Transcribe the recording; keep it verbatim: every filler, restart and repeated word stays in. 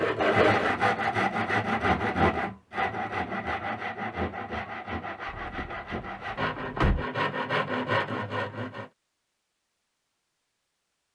(no speech)